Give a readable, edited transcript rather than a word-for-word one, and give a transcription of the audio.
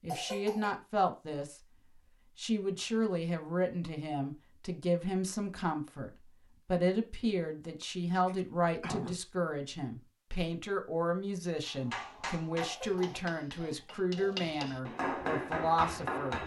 If she had not felt this, she would surely have written to him to give him some comfort, but it appeared that she held it right to discourage him. A painter or a musician can wish to return to his cruder manner, or philosopher